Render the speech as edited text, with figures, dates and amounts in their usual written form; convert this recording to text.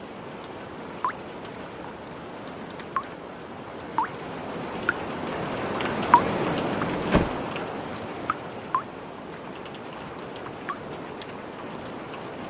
(no speech)